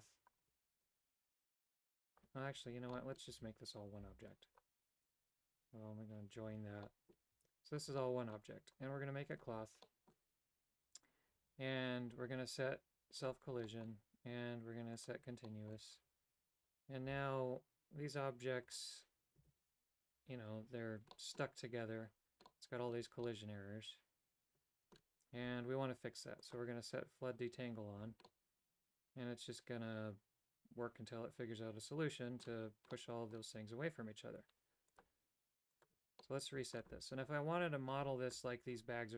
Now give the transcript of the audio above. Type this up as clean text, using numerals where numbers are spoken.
Actually, you know what? Let's just make this all one object. Well, we're going to join that. So this is all one object. And we're going to make a cloth. And we're going to set self-collision. And we're going to set continuous. And now these objects, you know, they're stuck together. It's got all these collision errors. And we want to fix that. So we're going to set flood detangle on. And it's just going to work until it figures out a solution to push all of those things away from each other. So let's reset this. And if I wanted to model this like these bags are